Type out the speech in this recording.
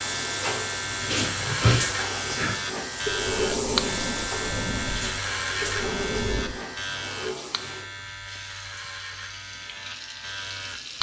(no speech)